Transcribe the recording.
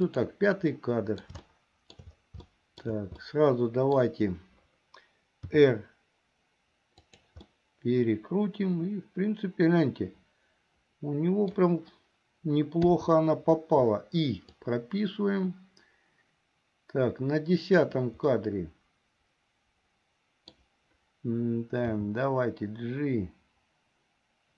Ну так, 5-й кадр. Так, сразу давайте R перекрутим. И в принципе, гляньте, у него прям неплохо она попала. И прописываем. Так, на 10-м кадре. Так, давайте G.